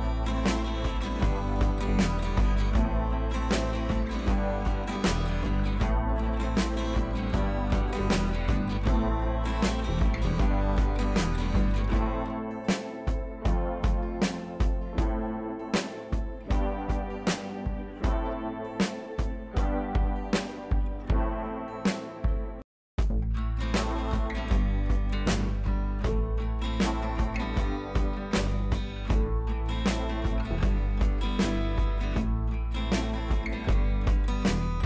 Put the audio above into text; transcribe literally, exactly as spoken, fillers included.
(no speech)